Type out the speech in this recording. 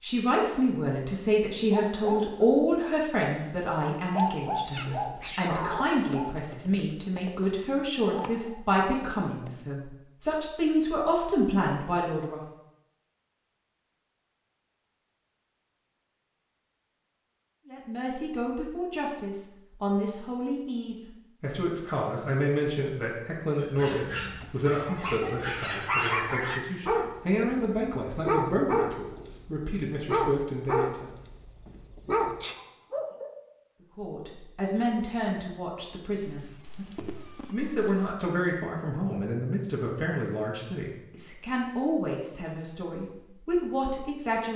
She writes me word to say that she has told all her friends that I am engaged to her, and kindly presses me to make good her assurances by becoming so. Such things were often planned by Lord Rufford. Let mercy go before justice on this holy eve. As to its cause, I may mention that Eklund Norbith was in a hospital at the time having a substitution. Hanging around the bank last night with burglar tools, repeated Mr. Swift in vain tone. The court, as men turned to watch the prisoner. It means that we're not so very far from home and in the midst of a fairly large city. Can always tell her story, with what exaggeration